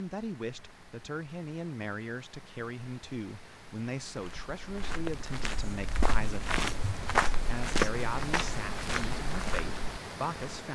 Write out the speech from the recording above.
that he wished the Tyrrhenian mariners to carry him too, when they so treacherously attempted to make prize of him. As Ariadne sat beneath her fate, Bacchus